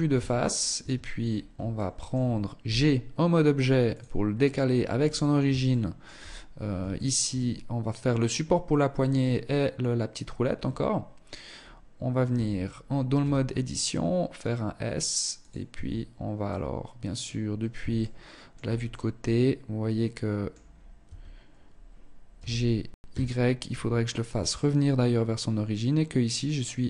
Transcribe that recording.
vue de face, et puis on va prendre G en mode objet pour le décaler avec son origine. Ici, on va faire le support pour la poignée et la petite roulette encore. On va venir dans le mode édition, faire un S, et puis on va alors, bien sûr, depuis la vue de côté, vous voyez que G, Y, il faudrait que je le fasse revenir d'ailleurs vers son origine, et que ici je suis